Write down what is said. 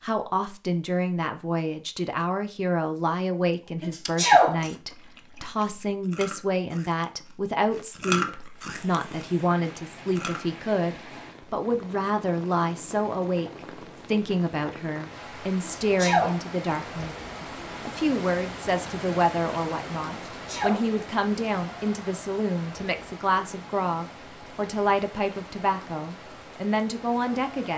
How often during that voyage did our hero lie awake in his berth at night, tossing this way and that, without sleep, not that he wanted to sleep if he could, but would rather lie so awake, thinking about her, and staring into the darkness. A few words as to the weather or what not, when he would come down into the saloon to mix a glass of grog, or to light a pipe of tobacco, and then to go on deck again.